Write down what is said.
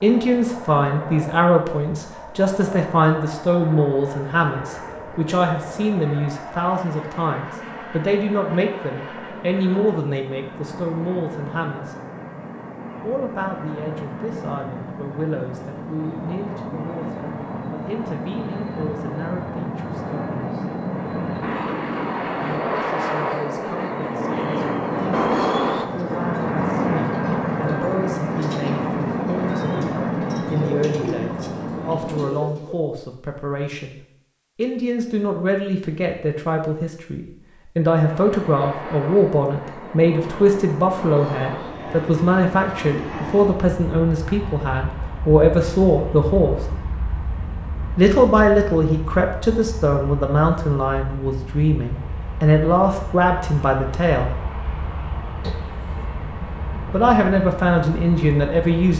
Indians find these arrow points just as they find the stone mauls and hammers, which I have seen them use thousands of times, but they do not make them any more than they make the stone mauls and hammers. All about the edge of this island were willows that grew nearly to the water, but intervening there was a narrow beach of stones. I also saw those concrete cities with trees all round and sea, and those had been made from horns of willow in the early days, after a long course of preparation. Indians do not readily forget their tribal history, and I have photographed a war bonnet made of twisted buffalo hair that was manufactured before the present owner's people had or ever saw the horse. Little by little he crept to the stone where the mountain lion was dreaming, and at last grabbed him by the tail. But I have never found an Indian that ever used